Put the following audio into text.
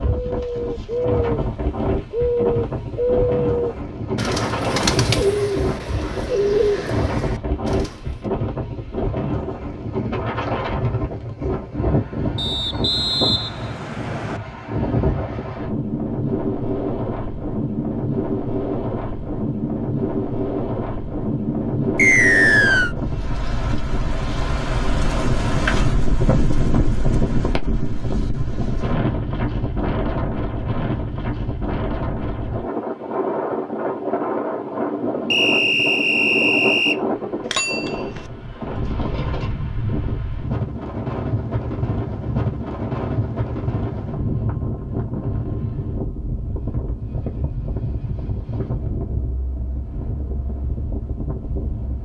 (no speech)